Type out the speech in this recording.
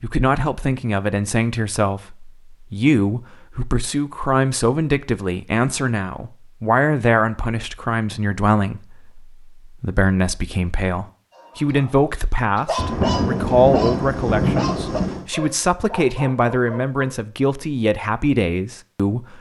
You could not help thinking of it and saying to yourself, you, who pursue crime so vindictively, answer now. Why are there unpunished crimes in your dwelling? The Baroness became pale. He would invoke the past, recall old recollections. She would supplicate him by the remembrance of guilty yet happy days, who,